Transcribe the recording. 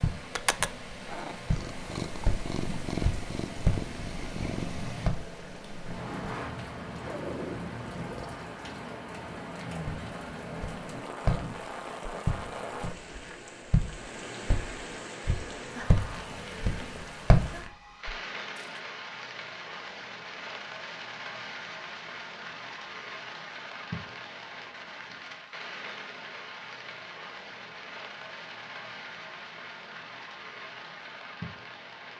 (no speech)